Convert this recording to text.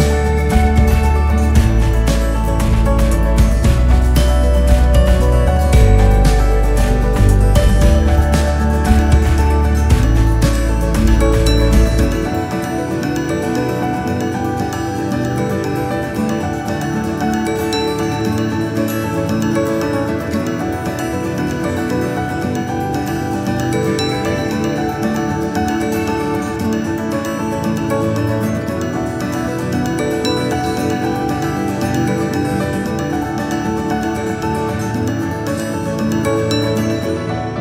(no speech)